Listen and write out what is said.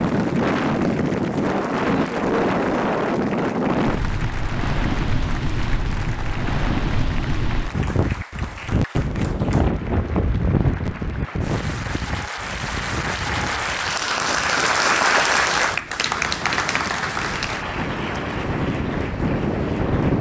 (no speech)